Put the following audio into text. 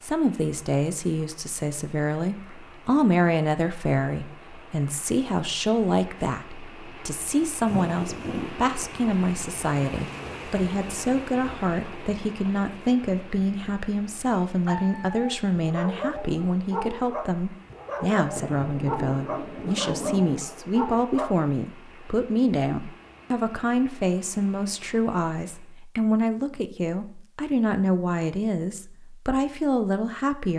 "Some of these days," he used to say severely, "I'll marry another fairy, and see how she'll like that, to see someone else basking in my society." But he had so good a heart that he could not think of being happy himself and letting others remain unhappy when he could help them. "Now," said Robin Goodfellow, "you shall see me sweep all before me. Put me down. You have a kind face and most true eyes, and when I look at you, I do not know why it is, but I feel a little happier